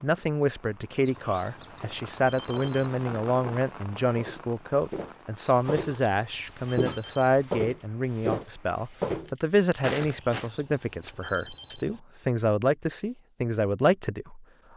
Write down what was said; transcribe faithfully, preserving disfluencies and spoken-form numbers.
Nothing whispered to Katie Carr as she sat at the window mending a long rent in Johnny's school coat and saw Missus Ashe come in at the side gate and ring the office bell, that the visit had any special significance for her. Stu, things I would like to see, things I would like to do.